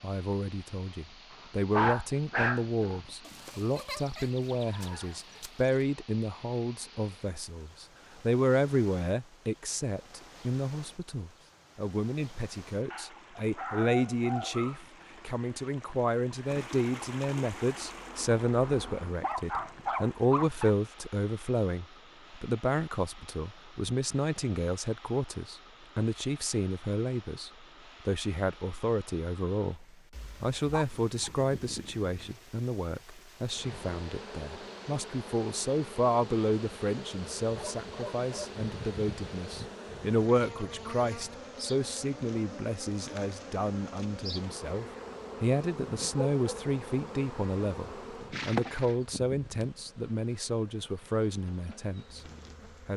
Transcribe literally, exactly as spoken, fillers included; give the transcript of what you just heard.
I have already told you. They were rotting on the wharves, locked up in the warehouses, buried in the holds of vessels. They were everywhere except in the hospitals. A woman in petticoats, a lady-in-chief, coming to inquire into their deeds and their methods. Seven others were erected, and all were filled to overflowing. But the barrack hospital was Miss Nightingale's headquarters, and the chief scene of her labours, though she had authority over all. I shall therefore describe the situation and the work as she found it there. Must we fall so far below the French in self-sacrifice and devotedness, in a work which Christ so signally blesses as done unto himself? He added that the snow was three feet deep on a level, and the cold so intense that many soldiers were frozen in their tents.